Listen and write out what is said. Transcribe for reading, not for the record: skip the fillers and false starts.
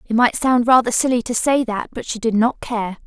It might sound rather silly to say that, but she did not care.